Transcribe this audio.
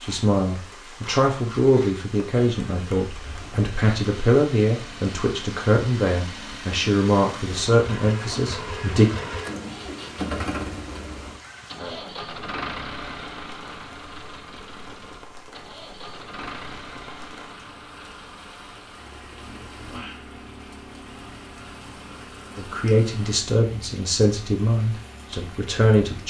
She smiled, a trifle broadly for the occasion, I thought, and patted a pillow here and twitched a curtain there, as she remarked with a certain emphasis and dignity. Creating disturbance in a sensitive mind, so returning to the